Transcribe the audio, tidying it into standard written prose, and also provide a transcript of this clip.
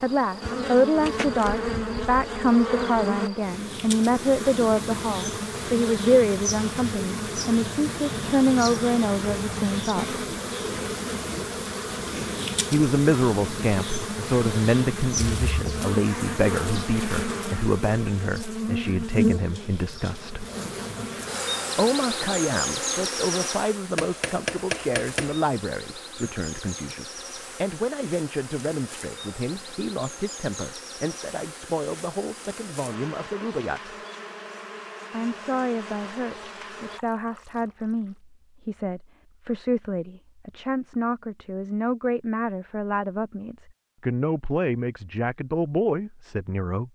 At last, a little after dark, back comes the carline again, and he met her at the door of the hall, for he was weary of his own company, and was ceaseless turning over and over the same thoughts. He was a miserable scamp, a sort of mendicant musician, a lazy beggar who beat her, and who abandoned her as she had taken him in disgust. Omar Khayyam sits over 5 of the most comfortable chairs in the library, returned Confucius. And when I ventured to remonstrate with him, he lost his temper, and said I'd spoiled the whole 2nd volume of the Rubaiyat. I am sorry of thy hurt, which thou hast had for me, he said. Forsooth, lady, a chance knock or two is no great matter for a lad of Upmeads. No play makes Jack a dull boy, said Nero.